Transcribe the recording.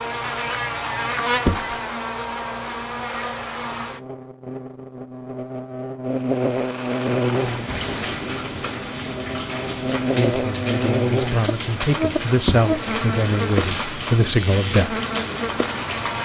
Promise and take it to the south, and then waiting for the signal of death.